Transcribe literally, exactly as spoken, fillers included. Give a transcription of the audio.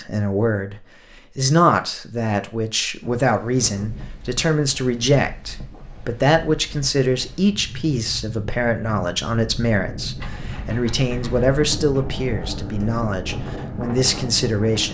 in a word, is not that which, without reason, determines to reject, but that which considers each piece of apparent knowledge on its merits, and retains whatever still appears to be knowledge when this consideration